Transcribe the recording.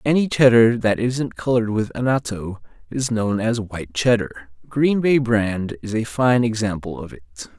Any cheddar that isn't colored with annatto is known as white cheddar. Green Bay brand is a fine example of it.